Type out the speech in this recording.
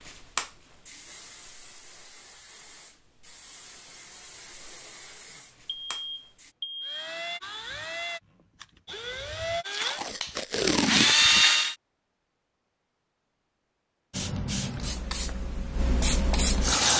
(no speech)